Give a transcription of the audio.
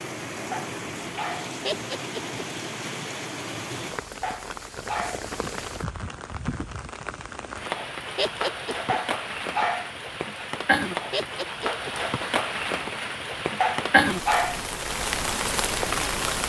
(no speech)